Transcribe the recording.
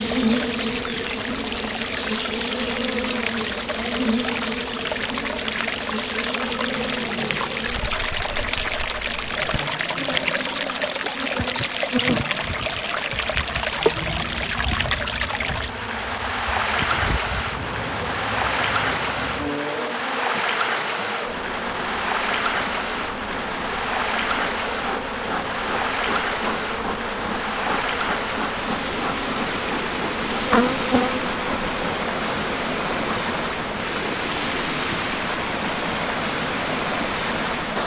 (no speech)